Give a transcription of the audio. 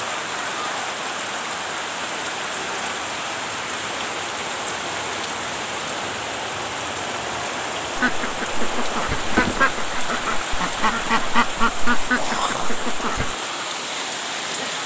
(no speech)